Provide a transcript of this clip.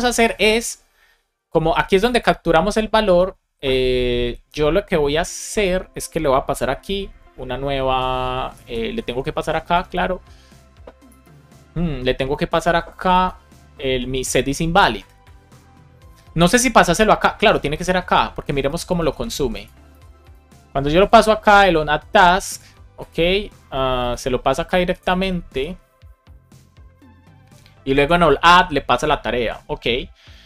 a hacer es, como aquí es donde capturamos el valor, yo lo que voy a hacer es que le voy a pasar aquí una nueva, le tengo que pasar acá, claro, le tengo que pasar acá mi set is invalid. No sé si pasárselo acá, claro, tiene que ser acá, porque miremos cómo lo consume. Cuando yo lo paso acá, el onAddTask, ok, se lo pasa acá directamente. Y luego en allAdd le pasa la tarea, ok.